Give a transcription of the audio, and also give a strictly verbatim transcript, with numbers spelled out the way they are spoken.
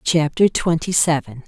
Chapter twenty-seven.